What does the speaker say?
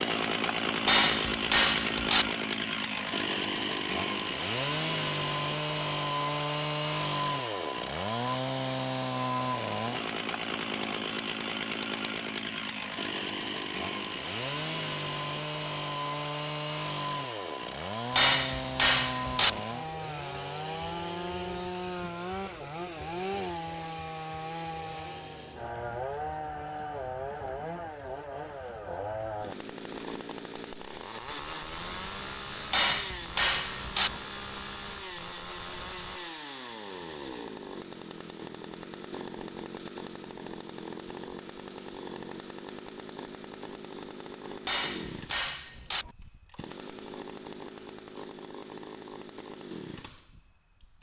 (no speech)